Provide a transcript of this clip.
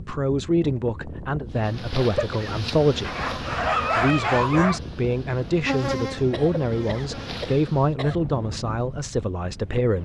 prose reading book and then a poetical anthology. These volumes, being an addition to the 2 ordinary ones, gave my little domicile a civilized appearance.